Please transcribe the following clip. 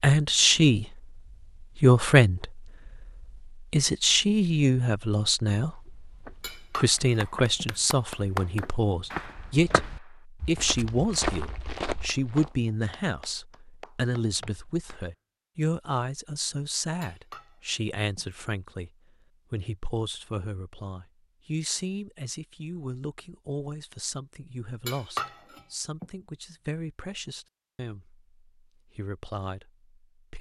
And she, your friend, is it she you have lost now? Christina questioned softly when he paused. Yet, if she was ill, she would be in the house, and Elizabeth with her. Your eyes are so sad, she answered frankly, when he paused for her reply. You seem as if you were looking always for something you have lost, something which is very precious to them, he replied,